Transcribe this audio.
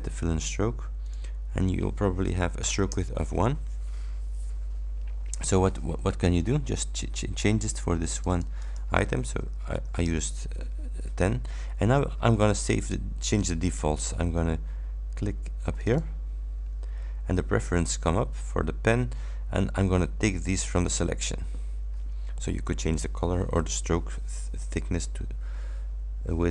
the fill-in stroke, and you'll probably have a stroke width of 1. So what can you do? Just change this for this one item. So I used 10, and now I'm gonna change the defaults. I'm gonna click up here, and the preference come up for the pen, and I'm gonna take these from the selection. So you could change the color or the stroke thickness to width